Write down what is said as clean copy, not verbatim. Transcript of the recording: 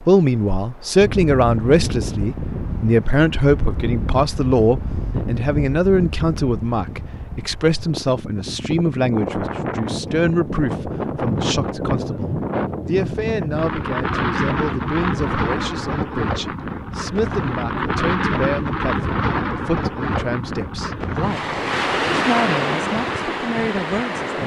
Will, meanwhile, circling around restlessly in the apparent hope of getting past the law and having another encounter with Mike, expressed himself in a stream of language which drew stern reproof from the shocked constable. The affair now began to resemble the doings of Horatius on the bridge. Smith and Mike returned to Bay on the platform at the foot of the tram steps. Why? This man is not as married of words as